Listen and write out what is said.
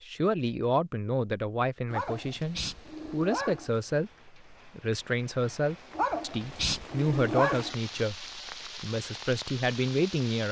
Surely you ought to know that a wife in my position, who respects herself, restrains herself, knew her daughter's nature. Mrs. Presty had been waiting near